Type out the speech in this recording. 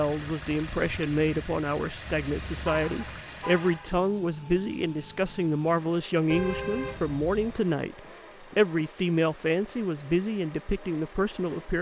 was the impression made upon our stagnant society. Every tongue was busy in discussing the marvelous young Englishman from morning to night. Every female fancy was busy in depicting the personal appearance